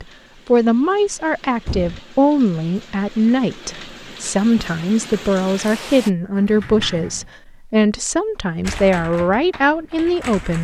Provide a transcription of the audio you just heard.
for the mice are active only at night. Sometimes the burrows are hidden under bushes, and sometimes they are right out in the open